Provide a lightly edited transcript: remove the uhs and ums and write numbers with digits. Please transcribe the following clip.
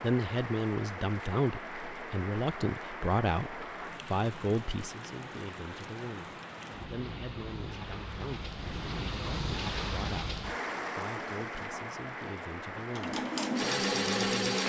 Then the headman was dumbfounded, and reluctantly brought out 5 gold pieces and gave them to the woman. Then the headman was dumbfounded, and reluctantly brought out 5 gold pieces and gave them to the woman.